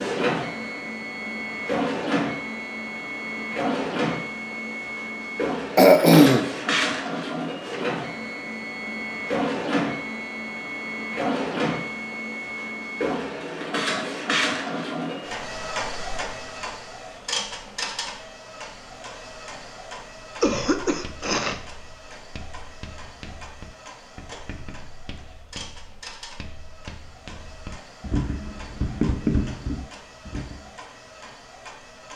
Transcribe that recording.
(no speech)